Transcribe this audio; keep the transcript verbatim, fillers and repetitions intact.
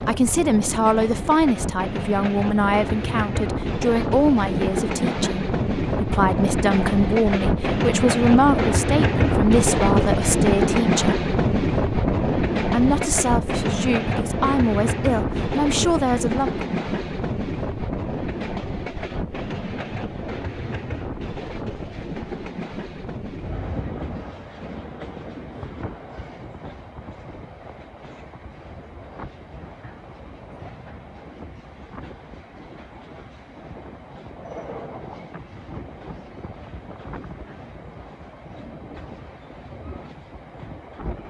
I consider Miss Harlow the finest type of young woman I have encountered during all my years of teaching," replied Miss Duncan warmly, which was a remarkable statement from this rather austere teacher. "I'm not as selfish as you because I'm always ill, and I'm sure there is a lump..."